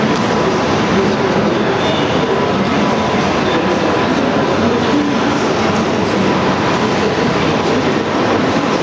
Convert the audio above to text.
(no speech)